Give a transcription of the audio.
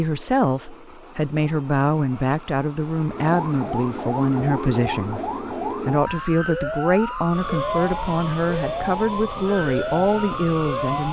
herself had made her bow and backed out of the room admirably for one in her position, and ought to feel that the great honor conferred upon her had covered with glory all the ills and